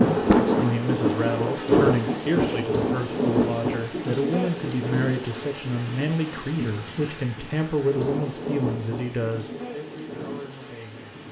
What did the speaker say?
exclaimed Mrs. Rattles, turning fiercely to the first floor lodger. "That a woman could be married to such an unmanly creetur, which can tamper with a woman's feelings as he does, every hour in the day."